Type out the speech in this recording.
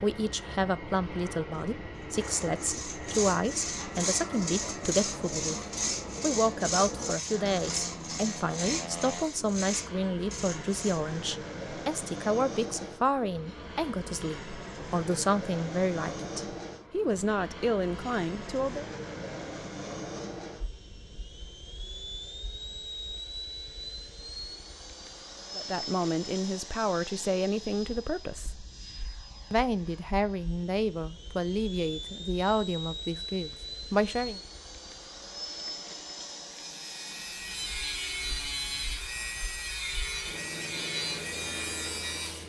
We each have a plump little body, 6 legs, 2 eyes, and a sucking beak to get food with. We walk about for a few days, and finally stop on some nice green leaf or juicy orange, and stick our beaks far in, and go to sleep, or do something very like it. He was not ill-inclined to obey. At that moment in his power to say anything to the purpose. Vain did Harry endeavour to alleviate the odium of this guilt by sharing.